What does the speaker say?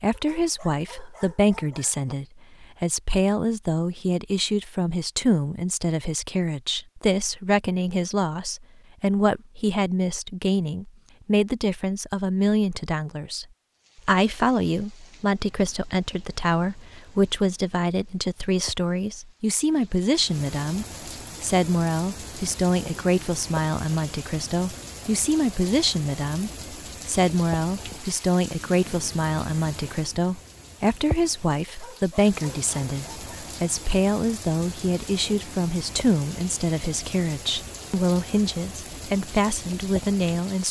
After his wife, the banker, descended, as pale as though he had issued from his tomb instead of his carriage. This, reckoning his loss, and what he had missed gaining, made the difference of 1,000,000 to Danglars. "I follow you." Monte Cristo entered the tower, which was divided into 3 stories. "You see my position, madame," said Morrel, bestowing a grateful smile on Monte Cristo. "You see my position, madame," said Morrel, bestowing a grateful smile on Monte Cristo. After his wife, the banker, descended, as pale as though he had issued from his tomb instead of his carriage. Willow hinges, and fastened with a nail and